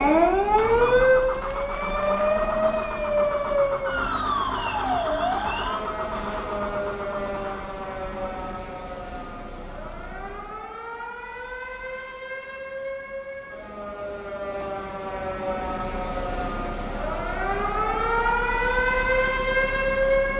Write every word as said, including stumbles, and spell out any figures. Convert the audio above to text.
(no speech)